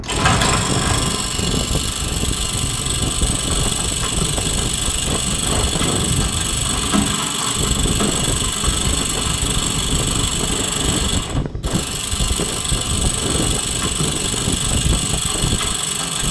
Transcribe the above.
(no speech)